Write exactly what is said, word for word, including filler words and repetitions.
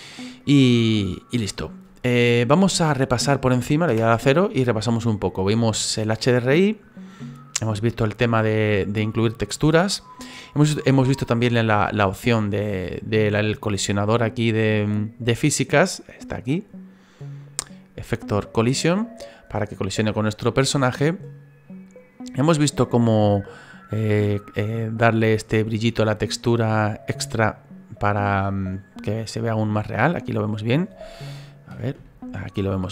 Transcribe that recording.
Y, y listo. Eh, vamos a repasar por encima la idea de acero y repasamos un poco. Vimos el H D R I, hemos visto el tema de, de incluir texturas, hemos, hemos visto también la, la opción del de, de colisionador aquí de, de físicas, está aquí, Effector Collision, para que colisione con nuestro personaje. Hemos visto cómo eh, eh, darle este brillito a la textura extra para um, que se vea aún más real. Aquí lo vemos bien. A ver, aquí lo vemos